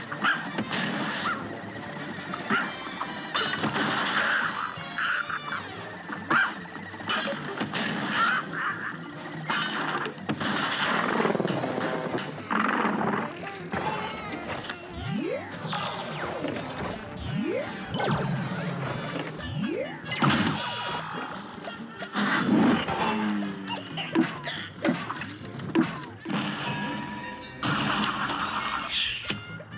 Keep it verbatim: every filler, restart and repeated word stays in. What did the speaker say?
(no speech)